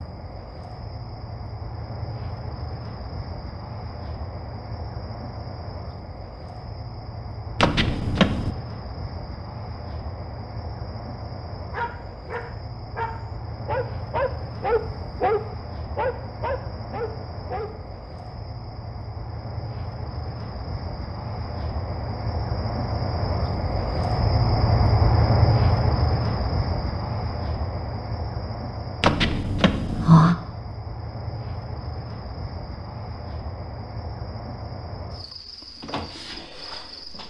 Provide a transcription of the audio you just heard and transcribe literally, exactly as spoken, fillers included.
(no speech)